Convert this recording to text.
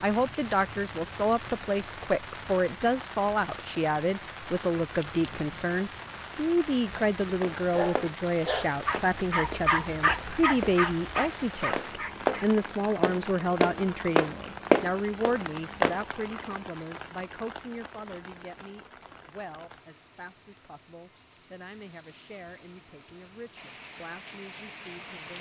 I hope the doctors will sew up the place quick, for it does fall out," she added, with a look of deep concern. "Baby!" cried the little girl with a joyous shout, clapping her chubby hands. "Pretty baby! Elsie, take!" And the small arms were held out entreatingly. "Now reward me for that pretty compliment by coaxing your father to get me well as fast as possible, that I may have a share in the taking of Richmond." Last news received had been